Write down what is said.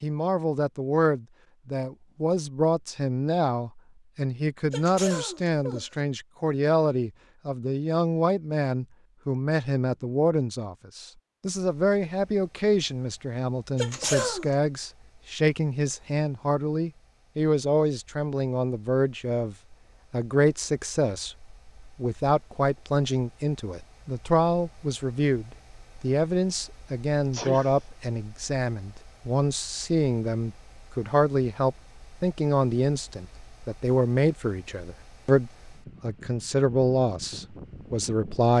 he marveled at the word that was brought to him now, and he could not understand the strange cordiality of the young white man who met him at the warden's office. "This is a very happy occasion, Mr. Hamilton," said Skaggs, shaking his hand heartily. He was always trembling on the verge of a great success without quite plunging into it. The trial was reviewed, the evidence again brought up and examined. One seeing them could hardly help thinking on the instant that they were made for each other. "A considerable loss," was the reply